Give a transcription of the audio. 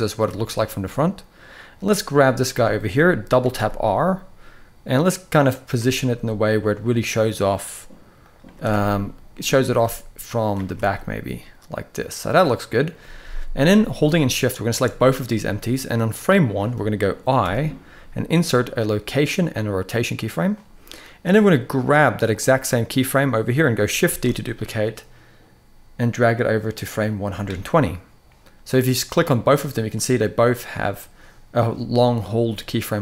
This is what it looks like from the front. Let's grab this guy over here, double tap R, and let's kind of position it in a way where it really shows off. It shows it off from the back, maybe like this. So that looks good. And then holding in Shift, we're going to select both of these empties, and on frame 1, we're going to go I and insert a location and a rotation keyframe. And then we're going to grab that exact same keyframe over here and go Shift D to duplicate and drag it over to frame 120. So if you click on both of them, you can see they both have a long hold keyframe